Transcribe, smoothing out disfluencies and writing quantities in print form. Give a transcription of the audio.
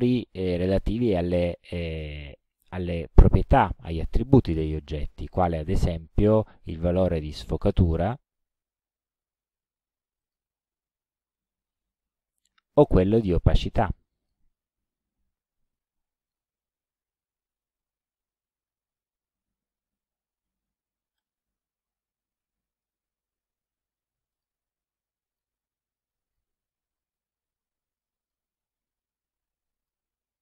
relativi alle proprietà, agli attributi degli oggetti, quale ad esempio il valore di sfocatura o quello di opacità.